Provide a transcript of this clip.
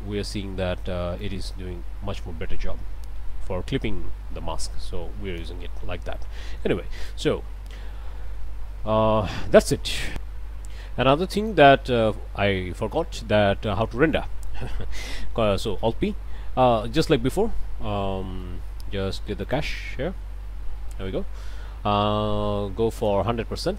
we are seeing that it is doing much more better job for clipping the mask, so we're using it like that. Anyway, so that's it. Another thing that I forgot, that how to render. So Alt P, just like before, just get the cache here. There we go. Go for 100%.